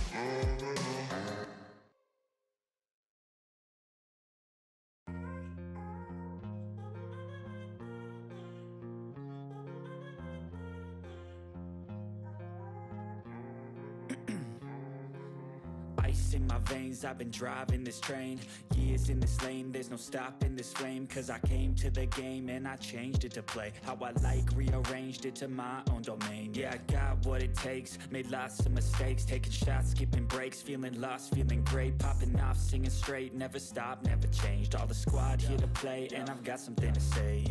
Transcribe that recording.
In my veins, I've been driving this train. Years in this lane, there's no stopping this flame. Cause I came to the game and I changed it to play how I like, rearranged it to my own domain. Yeah, I got what it takes, made lots of mistakes, taking shots, skipping breaks, feeling lost, feeling great, popping off, singing straight, never stopped, never changed. All the squad here to play and I've got something to say.